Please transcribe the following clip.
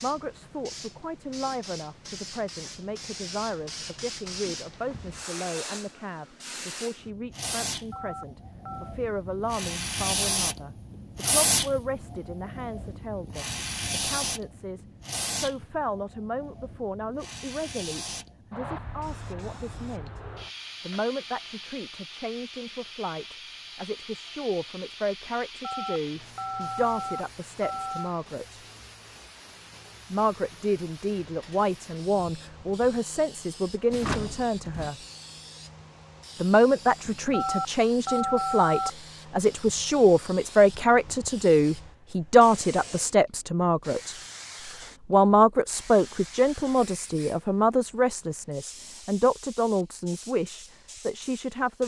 Margaret's thoughts were quite alive enough to the present to make her desirous of getting rid of both Mr. Lowe and the cab before she reached Frampton Crescent, for fear of alarming her father and mother. The clogs were arrested in the hands that held them. The countenances, so fell not a moment before, now looked irresolute, and as if asking what this meant. The moment that retreat had changed into a flight, as it was sure from its very character to do, he darted up the steps to Margaret. Margaret did indeed look white and wan, although her senses were beginning to return to her. The moment that retreat had changed into a flight, as it was sure from its very character to do, he darted up the steps to Margaret. While Margaret spoke with gentle modesty of her mother's restlessness and Dr. Donaldson's wish that she should have the